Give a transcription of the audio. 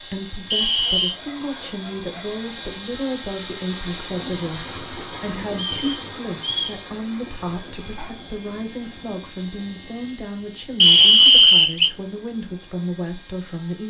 and possessed but a single chimney that rose but little above the apex of the roof, and had 2 slates set on the top to protect the rising smoke from being thrown down the chimney into the cottage when the wind was from the west or from the